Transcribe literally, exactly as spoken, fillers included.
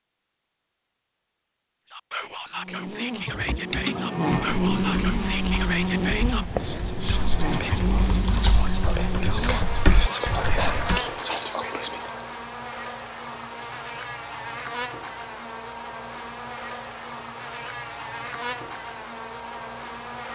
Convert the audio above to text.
(no speech)